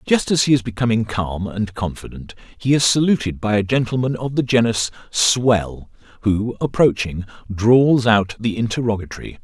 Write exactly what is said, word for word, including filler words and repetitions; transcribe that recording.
Just as he is becoming calm and confident, he is saluted by a gentleman of the genus swell, who, approaching, drawls out the interrogatory,